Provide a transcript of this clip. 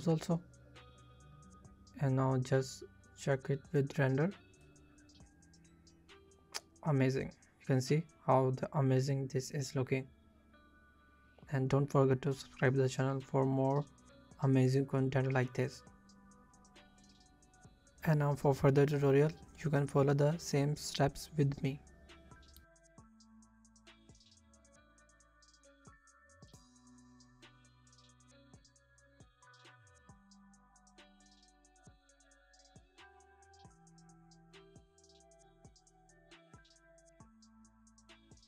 also. And now just check it with render. Amazing. You can see how amazing this is looking. And don't forget to subscribe to the channel for more amazing content like this. And now for further tutorial, you can follow the same steps with me.